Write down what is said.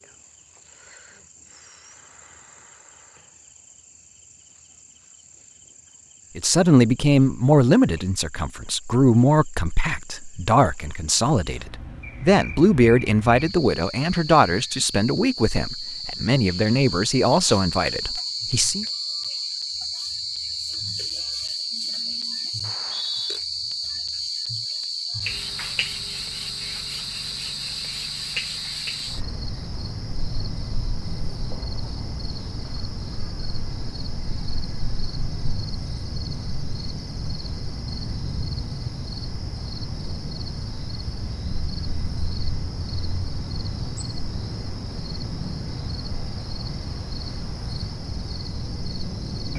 It suddenly became more limited in circumference, grew more compact, dark, and consolidated. Then Bluebeard invited the widow and her daughters to spend a week with him, and many of their neighbors he also invited. He seemed